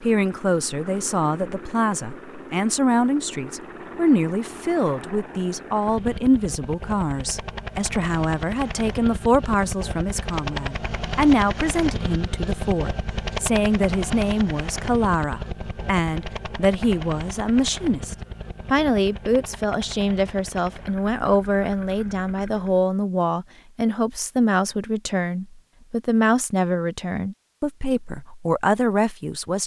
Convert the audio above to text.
Peering closer, they saw that the plaza and surrounding streets were nearly filled with these all but invisible cars. Estra, however, had taken the 4 parcels from his comrade and now presented him to the 4, saying that his name was Kalara and that he was a machinist. Finally, Boots felt ashamed of herself and went over and laid down by the hole in the wall in hopes the mouse would return. But the mouse never returned. Of paper or other refuse was